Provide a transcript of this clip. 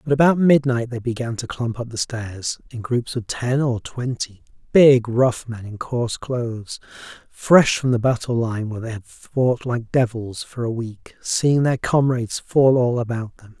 But about midnight they began to clump up the stairs, in groups of 10 or 20, big, rough men in coarse clothes, fresh from the battle line where they had fought like devils for a week, seeing their comrades fall all about them.